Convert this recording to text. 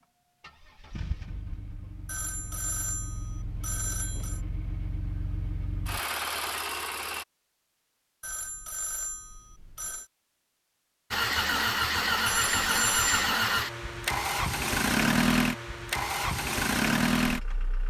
(no speech)